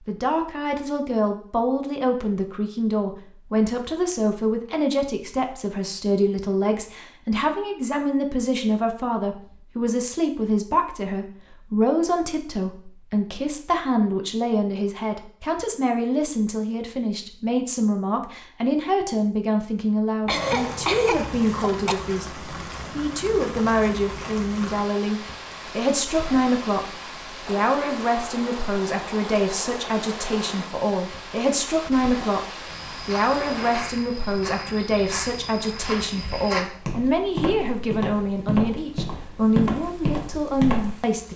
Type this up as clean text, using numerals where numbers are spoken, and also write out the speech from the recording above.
The dark eyed little girl boldly opened the creaking door, went up to the sofa with energetic steps of her sturdy little legs, and having examined the position of her father, who was asleep with his back to her, rose on tiptoe and kissed the hand which lay under his head. Countess Mary listened till he had finished, made some remark, and in her turn began thinking aloud. He too had been called to the feast, he too at the marriage of Cana in Galilee. It had struck 9 o'clock, the hour of rest and repose after a day of such agitation for all. It had struck 9 o'clock, the hour of rest and repose after a day of such agitation for all. And many here have given only an onion each, only one little onion. Placed the